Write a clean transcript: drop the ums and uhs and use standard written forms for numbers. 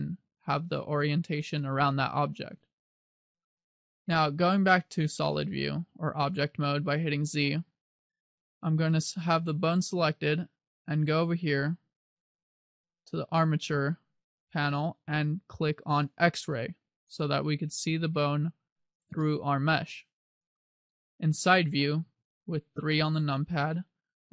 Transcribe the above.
have the orientation around that object. Now, going back to solid view or object mode by hitting Z, I'm going to have the bone selected and go over here to the armature panel and click on X-ray so that we could see the bone through our mesh. In side view, with 3 on the numpad,